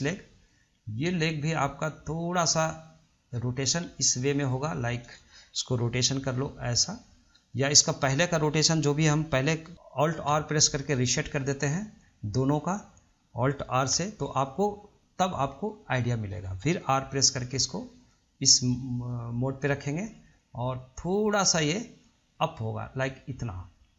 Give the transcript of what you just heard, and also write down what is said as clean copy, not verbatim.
Leg, ये leg भी आपका थोड़ा सा रोटेशन इस वे में होगा, लाइक इसको रोटेशन कर लो ऐसा, या इसका पहले का रोटेशन जो भी हम पहले ऑल्ट आर प्रेस करके रीसेट कर देते हैं दोनों का ऑल्ट आर से, तो आपको तब आपको आइडिया मिलेगा। फिर आर प्रेस करके इसको इस मोड पे रखेंगे और थोड़ा सा ये अप होगा, लाइक इतना,